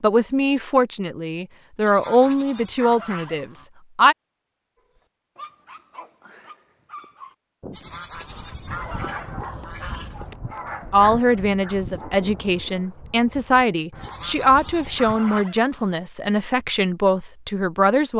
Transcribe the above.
But with me, fortunately, there are only the two alternatives. All her advantages of education and society, she ought to have shown more gentleness and affection both to her brother's